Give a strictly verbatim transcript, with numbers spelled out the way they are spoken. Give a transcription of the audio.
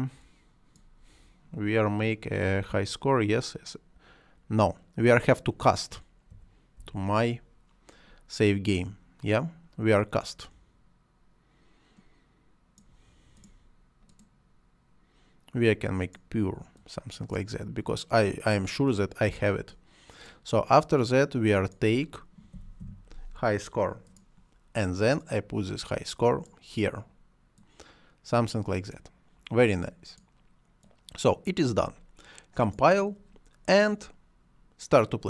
we are make a high score. Yes, yes. No, we are have to cast to my save game. Yeah, we are cast. We can make pure something like that, because I I am sure that I have it. So after that we are take high score, and then I put this high score here, something like that. Very nice. So it is done. Compile and start to play.